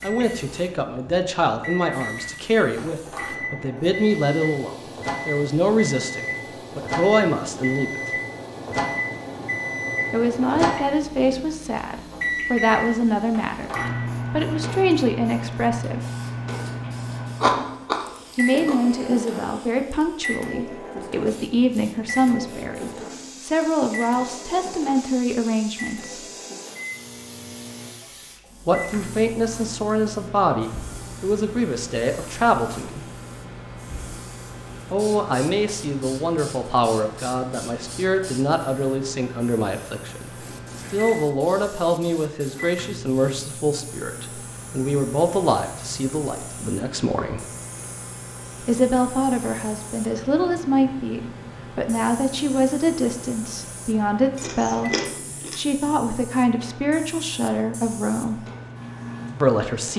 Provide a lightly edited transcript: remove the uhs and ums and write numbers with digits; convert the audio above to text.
I went to take up my dead child in my arms to carry it with me, but they bid me let it alone. There was no resisting, but go I must and leave it. It was not that his face was sad, for that was another matter, but it was strangely inexpressive. He made known to Isabel very punctually it was the evening her son was buried, several of Ralph's testamentary arrangements. What through faintness and soreness of body, it was a grievous day of travel to me. Oh, I may see the wonderful power of God that my spirit did not utterly sink under my affliction. Still the Lord upheld me with his gracious and merciful spirit, and we were both alive to see the light of the next morning. Isabel thought of her husband as little as might be, but now that she was at a distance, beyond its spell, she thought with a kind of spiritual shudder of Rome. For let her see